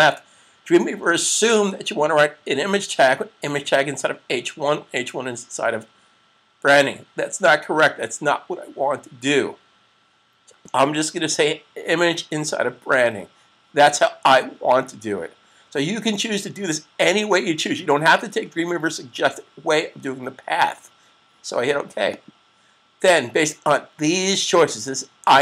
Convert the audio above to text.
map. Do me favor, assume that you want to write an image tag inside of H1, H1 inside of branding. That's not correct. That's not what I want to do. So I'm just going to say image inside of branding. That's how I want to do it. So you can choose to do this any way you choose. You don't have to take Dreamweaver's suggested way of doing the path. So I hit OK. Then, based on these choices,